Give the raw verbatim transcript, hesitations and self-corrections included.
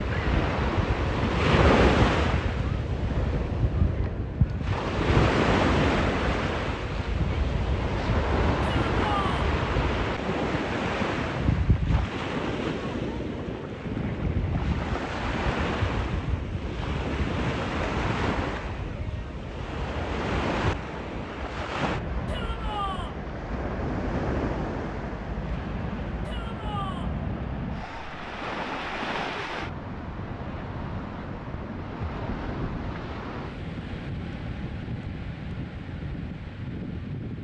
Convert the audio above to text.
(no speech)